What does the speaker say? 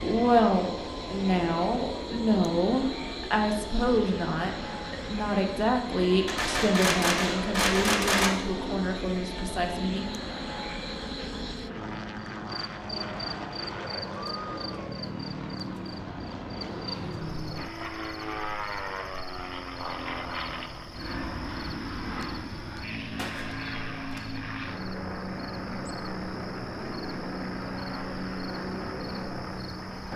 Well, now, no, I suppose not. Not exactly, stammered Malcolm and moving into a corner for his precise meaning.